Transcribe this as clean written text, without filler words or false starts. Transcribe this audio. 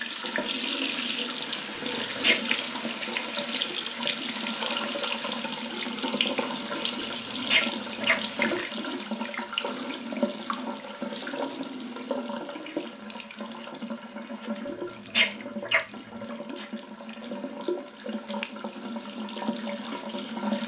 (no speech)